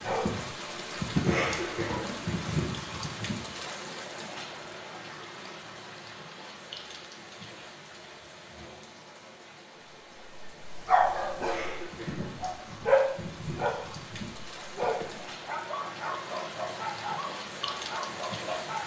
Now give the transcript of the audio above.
(no speech)